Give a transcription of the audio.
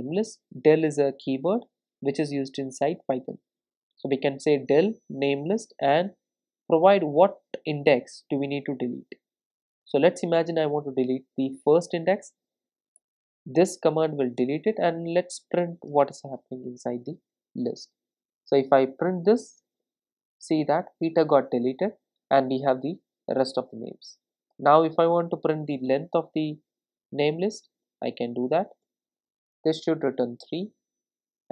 nameless. Del is a keyword which is used inside Python. So we can say del nameless and provide what index do we need to delete. So let's imagine I want to delete the first index. This command will delete it, and let's print what is happening inside the list. So if I print this, see that Peter got deleted and we have the rest of the names. Now if I want to print the length of the name list, I can do that. This should return 3,